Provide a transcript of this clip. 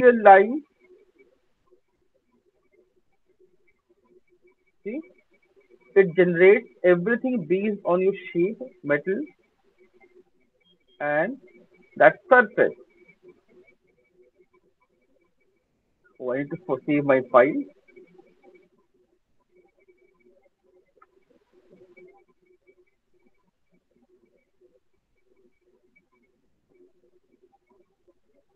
a line. See, it generates everything based on your shape, metal, and that surface. Oh, I need to save my file.